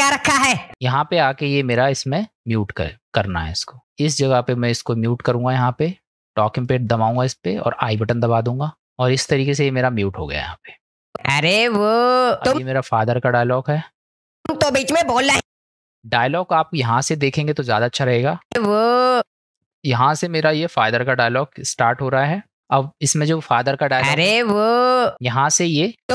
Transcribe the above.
क्या रखा है। यहाँ पे आके ये मेरा इसमें म्यूट करना है इसको। इस जगह पे मैं इसको म्यूट करूंगा, यहाँ पे टॉक इम्पेड दबाऊंगा इस पे और आई बटन दबा दूंगा और इस तरीके से ये मेरा म्यूट हो गया यहाँ पे। अरे वो ये मेरा फादर का डायलॉग है, तो बीच में बोल रहा है। डायलॉग आप यहाँ से देखेंगे तो ज्यादा अच्छा रहेगा। वो यहाँ से मेरा ये फादर का डायलॉग स्टार्ट हो रहा है। अब इसमें जो फादर का डायलॉग, अरे वो यहाँ से ये